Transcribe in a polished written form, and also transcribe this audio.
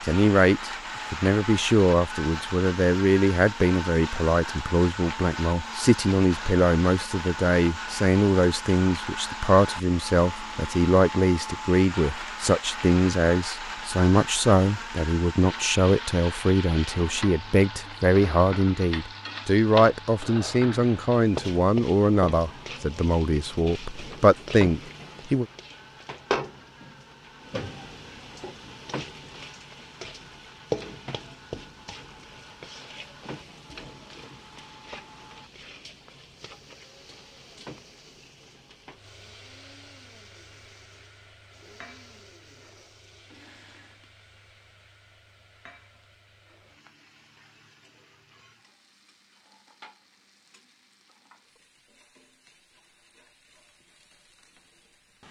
At any rate, I could never be sure afterwards whether there really had been a very polite and plausible black mole sitting on his pillow most of the day, saying all those things which the part of himself that he liked least agreed with, such things as, so much so that he would not show it to Elfrida until she had begged very hard indeed. Do right often seems unkind to one or another, said the Mouldiestwarp, but think, he would...